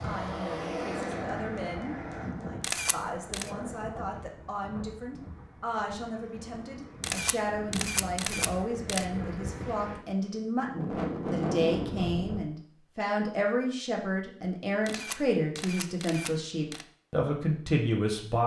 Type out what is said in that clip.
cases with other men, like guys than once I thought that I'm different. I shall never be tempted. A shadow in his life had always been that his flock ended in mutton. The day came and found every shepherd an errant traitor to his defenseless sheep. Of a continuous